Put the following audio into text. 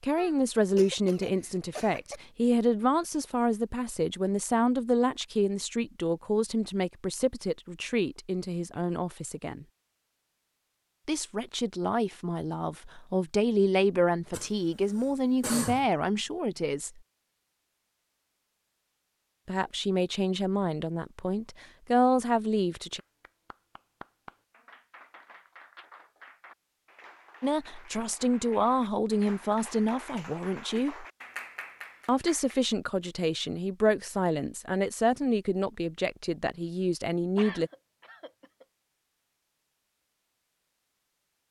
Carrying this resolution into instant effect, he had advanced as far as the passage when the sound of the latchkey in the street door caused him to make a precipitate retreat into his own office again. "This wretched life, my love, of daily labour and fatigue is more than you can bear, I'm sure it is." Perhaps she may change her mind on that point. Girls have leave to change. Trusting to our holding him fast enough, I warrant you. After sufficient cogitation, he broke silence, and it certainly could not be objected that he used any needless